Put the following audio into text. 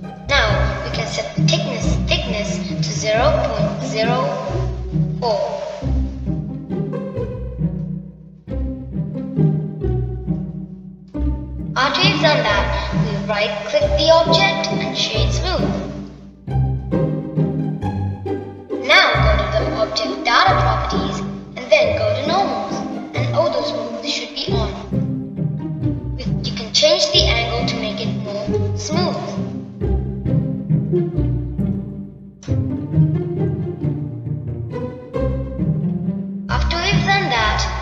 Now we can set the thickness to 0.04. After you've done that, we right-click the object and shade smooth. Now go to the object data properties and then go to normals, and auto smooth should be on. You can change the angle to make it more smooth.